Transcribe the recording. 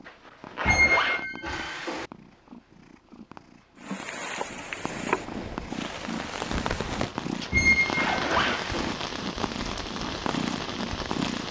(no speech)